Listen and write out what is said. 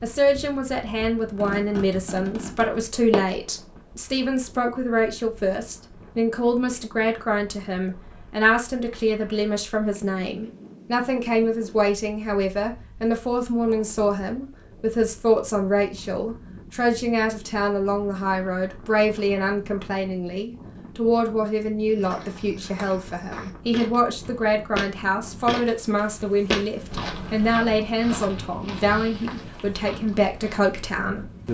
A surgeon was at hand with wine and medicines, but it was too late. Stephen spoke with Rachel first, then called Mr. Gradgrind to him and asked him to clear the blemish from his name. Nothing came of his waiting, however, and the fourth morning saw him, with his thoughts on Rachel, trudging out of town along the high road, bravely and uncomplainingly, toward whatever new lot the future held for him. He had watched the Gradgrind house, followed its master when he left, and now laid hands on Tom, vowing he would take him back to Coketown.